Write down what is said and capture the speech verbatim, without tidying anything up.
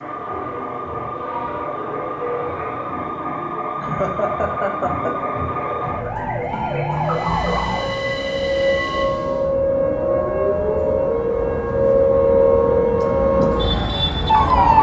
(no speech)